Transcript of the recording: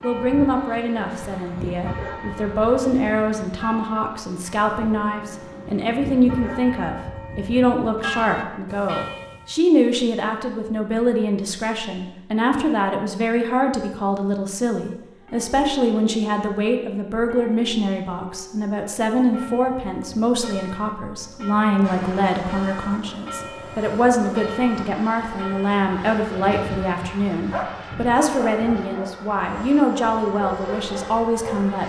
"We'll bring them up right enough," said Anthea, "with their bows and arrows and tomahawks and scalping knives and everything you can think of, if you don't look sharp and go." She knew she had acted with nobility and discretion, and after that it was very hard to be called a little silly, especially when she had the weight of the burglared missionary box and about 7 4 mostly in coppers, lying like lead upon her conscience. That it wasn't a good thing to get Martha and the lamb out of the light for the afternoon. But as for Red Indians, why, you know jolly well the wish is always come that